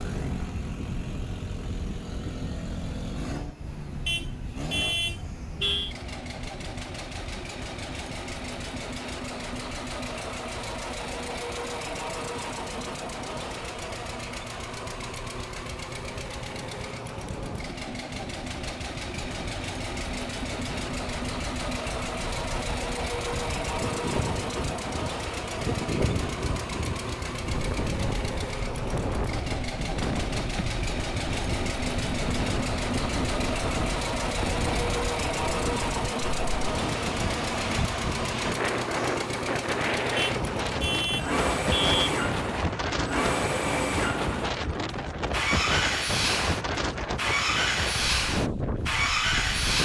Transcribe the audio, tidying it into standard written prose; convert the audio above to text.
(no speech)